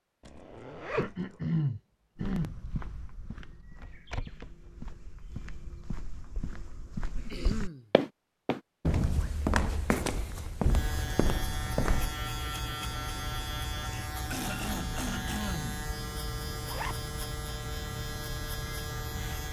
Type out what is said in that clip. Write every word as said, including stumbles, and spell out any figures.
(no speech)